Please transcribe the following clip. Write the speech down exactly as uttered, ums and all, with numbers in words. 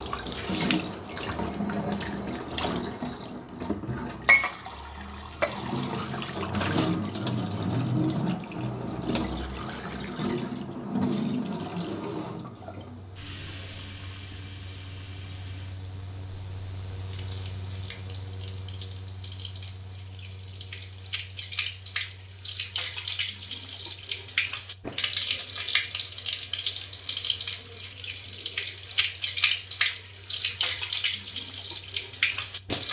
(no speech)